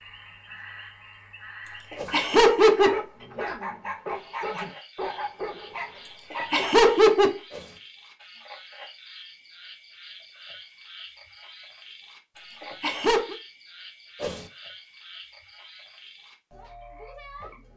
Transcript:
(no speech)